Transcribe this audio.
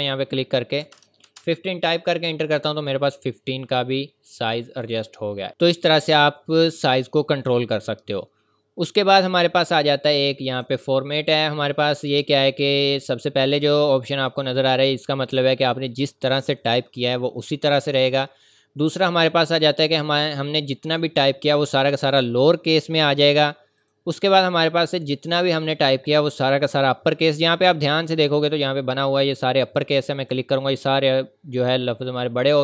यहाँ पे क्लिक करके 15 टाइप करके इंटर करता हूँ तो मेरे पास 15 का भी साइज़ एडजस्ट हो गया। तो इस तरह से आप साइज़ को कंट्रोल कर सकते हो। उसके बाद हमारे पास आ जाता है एक यहाँ पे फॉर्मेट है। हमारे पास ये क्या है कि सबसे पहले जो ऑप्शन आपको नज़र आ रहा है इसका मतलब है कि आपने जिस तरह से टाइप किया है वो उसी तरह से रहेगा। दूसरा हमारे पास आ जाता है कि हमने जितना भी टाइप किया वो सारा का सारा लोअर केस में आ जाएगा। उसके बाद हमारे पास से जितना भी हमने टाइप किया वो सारा का सारा अपर केस। यहाँ पे आप ध्यान से देखोगे तो यहाँ पे बना हुआ है ये सारे अपर केस है। मैं क्लिक करूँगा ये सारे जो है लफ्ज़ हमारे बड़े हो